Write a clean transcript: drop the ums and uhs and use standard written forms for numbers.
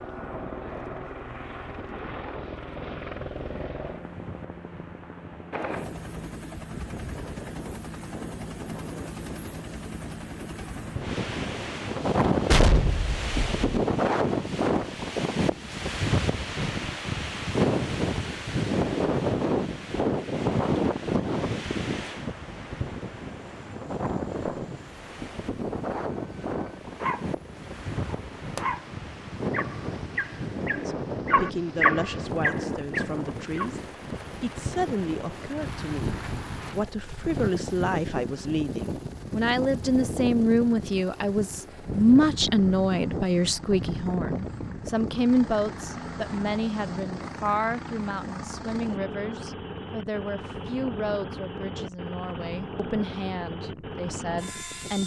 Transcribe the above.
The luscious white stones from the trees, it suddenly occurred to me what a frivolous life I was leading. When I lived in the same room with you, I was much annoyed by your squeaky horn. Some came in boats, but many had ridden far through mountains, swimming rivers, for there were few roads or bridges in Norway. Open hand, they said, and